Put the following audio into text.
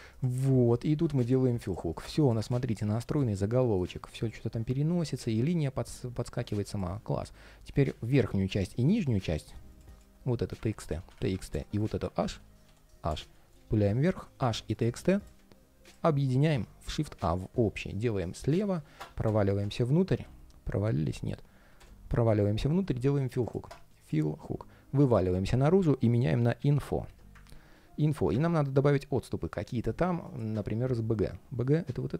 Вот, и тут мы делаем филхук. Все, у нас, смотрите, настроенный заголовочек. Все что-то там переносится, и линия подскакивает сама. Класс. Теперь верхнюю часть и нижнюю часть, вот это txt, и вот это h, пуляем вверх, h и txt, объединяем в Shift-A, в общий. Делаем слева, проваливаемся внутрь. Провалились? Нет. Проваливаемся внутрь, делаем филхук. Филхук. Вываливаемся наружу и меняем на info. И нам надо добавить отступы какие-то там, например, с BG. BG это вот